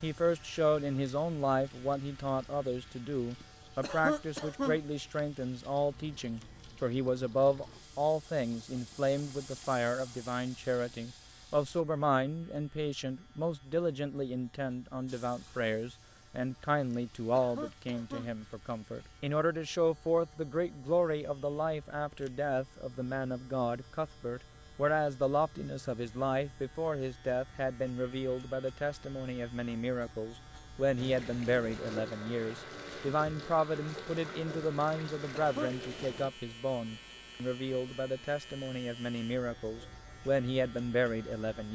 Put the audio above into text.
He first showed in his own life what he taught others to do, a practice which greatly strengthens all teaching, for he was above all things inflamed with the fire of divine charity, of sober mind and patient, most diligently intent on devout prayers, and kindly to all that came to him for comfort. In order to show forth the great glory of the life after death of the man of God, Cuthbert, whereas the loftiness of his life before his death had been revealed by the testimony of many miracles, when he had been buried 11 years, divine providence put it into the minds of the brethren to take up his bones, revealed by the testimony of many miracles, when he had been buried 11 years.